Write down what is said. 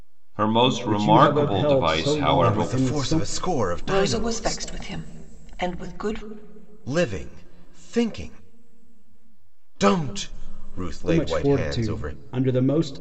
Her most remarkable device, however, with the force of a score of dynamos. Rosa was vexed with him, and with good living, thinking. Don't! Ruth laid white hands over it. Under the most